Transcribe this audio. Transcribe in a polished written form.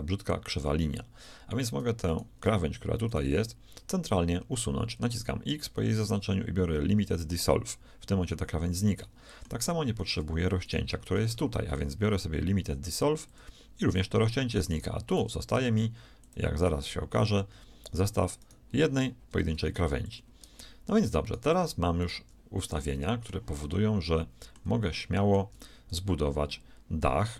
brzydka, krzywa linia. A więc mogę tę krawędź, która tutaj jest, centralnie usunąć. Naciskam X po jej zaznaczeniu i biorę Limited Dissolve. W tym momencie ta krawędź znika. Tak samo nie potrzebuję rozcięcia, które jest tutaj, a więc biorę sobie Limited Dissolve i również to rozcięcie znika. A tu zostaje mi, jak zaraz się okaże, zestaw jednej pojedynczej krawędzi. No więc dobrze, teraz mam już ustawienia, które powodują, że mogę śmiało zbudować dach